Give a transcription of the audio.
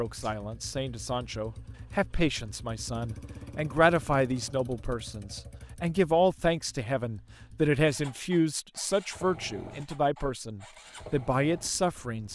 broke silence, saying to Sancho, "Have patience, my son, and gratify these noble persons, and give all thanks to heaven that it has infused such virtue into thy person, that by its sufferings